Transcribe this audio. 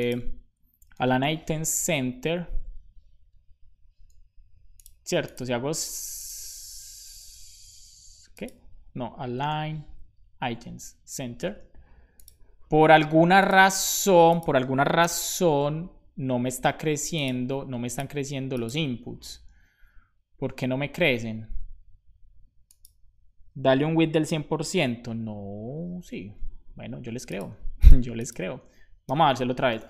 all'Item Center. Certo, se hago Align Items Center, por alguna razón no me están creciendo los inputs. ¿Por qué no me crecen? Dale un width del 100%. No, sí. Bueno, yo les creo. Vamos a dárselo otra vez.